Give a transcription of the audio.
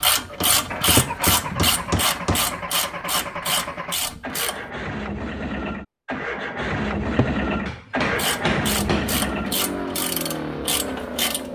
(no speech)